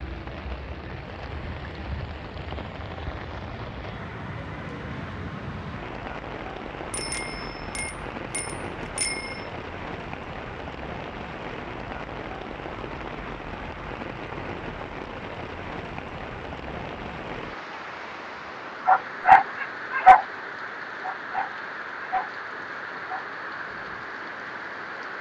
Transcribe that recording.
(no speech)